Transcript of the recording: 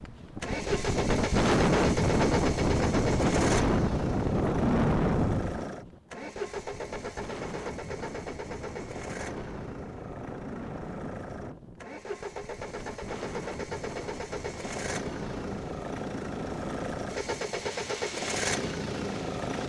(no speech)